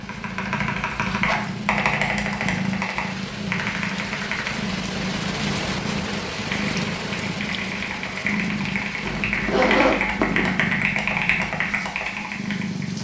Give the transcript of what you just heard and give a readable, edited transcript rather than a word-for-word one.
(no speech)